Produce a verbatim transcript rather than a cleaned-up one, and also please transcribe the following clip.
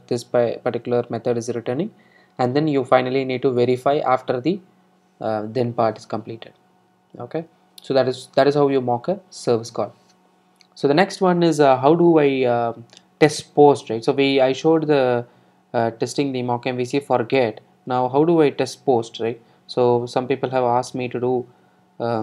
this particular method is returning, and then you finally need to verify after the uh, then part is completed. Okay, so that is that is how you mock a service call. So the next one is uh, how do I uh, test post, right? So we I showed the uh, testing the mock M V C for get. Now how do I test post, right? So some people have asked me to do uh,